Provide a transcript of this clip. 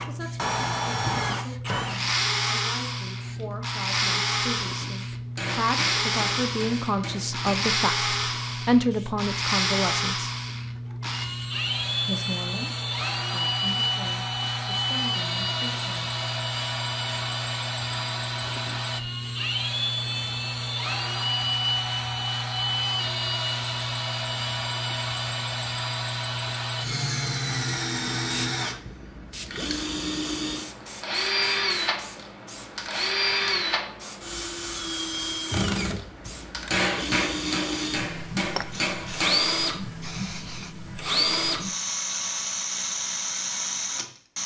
Because that's what I 4 or 5 months previously. Cat, without her being conscious of the fact, entered upon its convalescence. Miss Norman,